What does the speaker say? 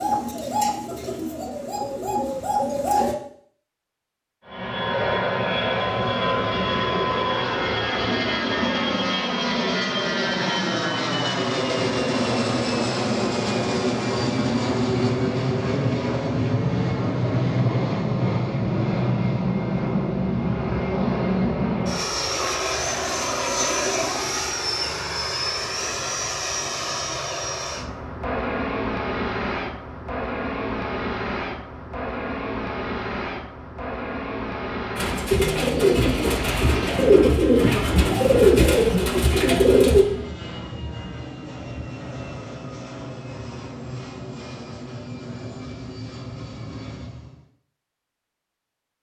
(no speech)